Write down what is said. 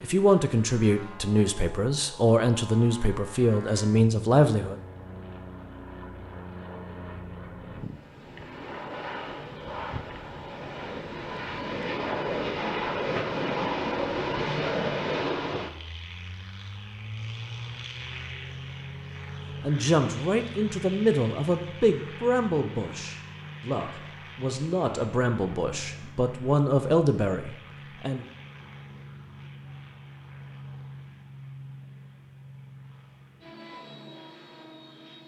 If you want to contribute to newspapers or enter the newspaper field as a means of livelihood, and jumped right into the middle of a big bramble bush. Luck was not a bramble bush, but one of elderberry, and